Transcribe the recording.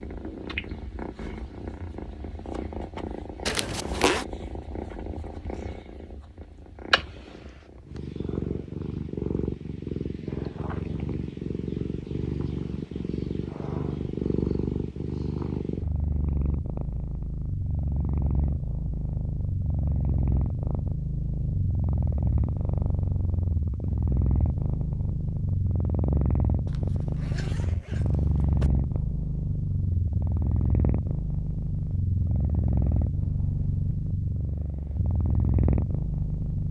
(no speech)